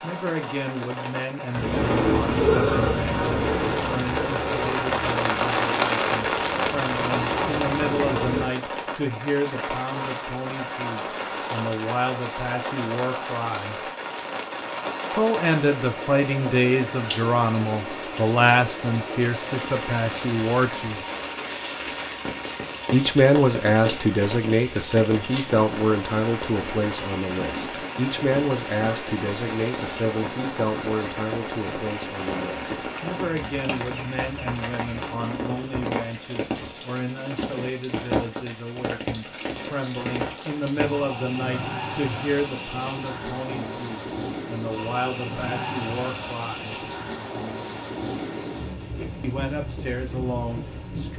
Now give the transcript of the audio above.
Never again would men and women want to have an anchor on an insulated horizontal basin, trembling in the middle of the night to hear the pound of pony feet and the wild Apache war cry. So ended the fighting days of Geronimo, the last and fiercest Apache war chief. Each man was asked to designate the 7 he felt were entitled to a place on the list. Never again would men and women on lonely ranches or in isolated villages awaken, trembling in the middle of the night to hear the pound of pony feet and the wild Apache war cry. He went upstairs alone,